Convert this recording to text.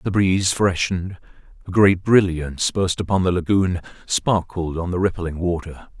The breeze freshened. A great brilliance burst upon the lagoon, sparkled on the rippling water.